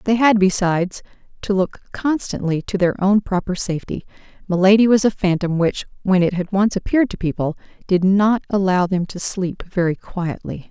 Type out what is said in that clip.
They had, besides, to look constantly to their own proper safety. Milady was a phantom which, when it had once appeared to people, did not allow them to sleep very quietly.